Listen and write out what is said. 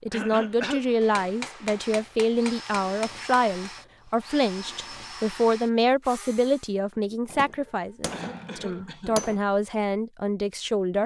It is not good to realize that you have failed in the hour of trial or flinched before the mere possibility of making sacrifices. Torpenhow's hand on Dick's shoulder